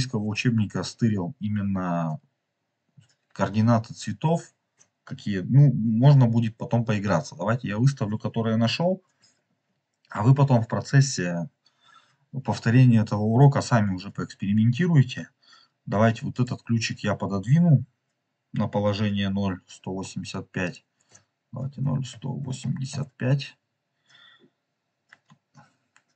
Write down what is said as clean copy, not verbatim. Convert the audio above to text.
учебника стырил именно координаты цветов, какие, ну, можно будет потом поиграться. Давайте я выставлю, которые я нашел, а вы потом в процессе повторения этого урока сами уже поэкспериментируйте. Давайте вот этот ключик я пододвину на положение 0,185. Давайте 0,185.